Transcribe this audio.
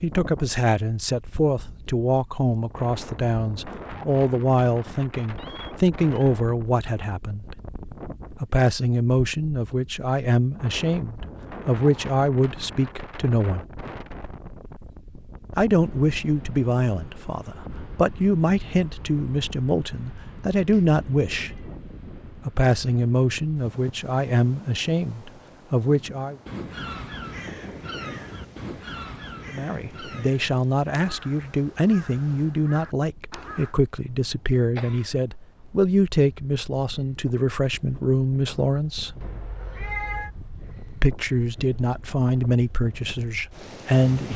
He took up his hat and set forth to walk home across the downs, all the while thinking over what had happened. A passing emotion of which I am ashamed, of which I would speak to no one. "I don't wish you to be violent, father, but you might hint to Mr. Moulton that I do not wish." A passing emotion of which I am ashamed, of which I... Marry, they shall not ask you to do anything you do not like. It quickly disappeared, and he said, "Will you take Miss Lawson to the refreshment room, Miss Lawrence?" Pictures did not find many purchasers, and